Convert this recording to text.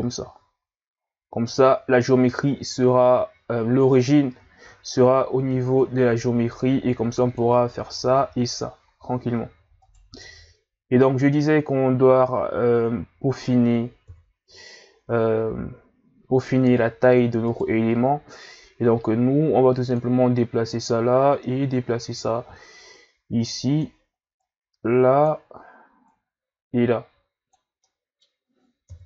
comme ça. Comme ça, la géométrie sera, l'origine sera au niveau de la géométrie, et comme ça on pourra faire ça et ça tranquillement. Et donc je disais qu'on doit peaufiner la taille de notre élément. Et donc nous on va tout simplement déplacer ça là et déplacer ça ici, là et là.